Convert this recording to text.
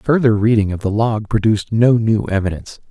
Further reading of the log produced no new evidence.